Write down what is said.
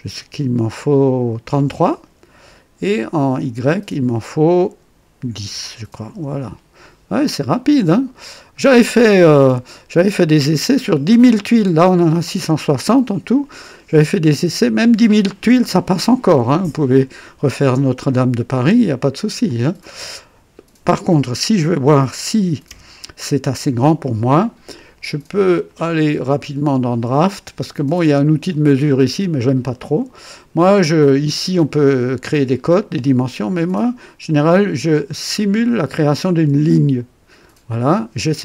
puisqu'il m'en faut 33. Et en Y, il m'en faut 10, je crois. Voilà. Ouais, c'est rapide, hein. J'avais fait des essais sur 10 000 tuiles. Là, on en a 660 en tout. J'avais fait des essais, même 10 000 tuiles, ça passe encore. Hein. Vous pouvez refaire Notre-Dame de Paris, il n'y a pas de souci. Hein. Par contre, si je veux voir si c'est assez grand pour moi, je peux aller rapidement dans Draft, parce que bon, il y a un outil de mesure ici, mais j'aime pas trop. Moi, ici, on peut créer des cotes, des dimensions, mais moi, en général, je simule la création d'une ligne. Voilà, j'essaie